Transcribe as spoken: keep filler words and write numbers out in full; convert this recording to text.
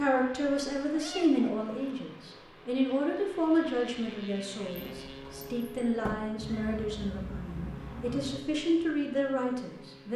character was ever the same in all ages, and in order to form a judgment of their souls, steeped in lies, murders, and rapine, it is sufficient to read their writings.